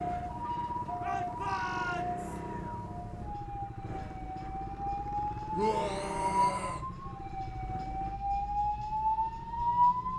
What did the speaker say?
Advance!